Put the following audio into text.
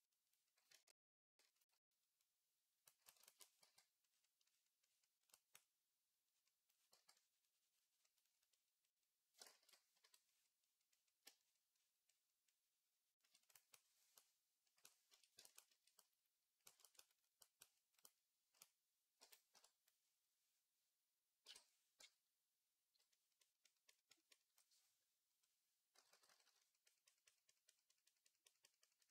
(no speech)